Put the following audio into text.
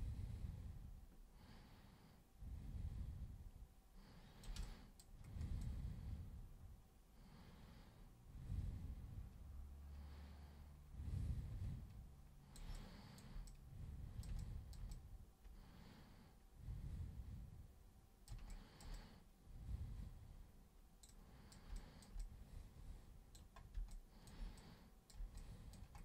(no speech)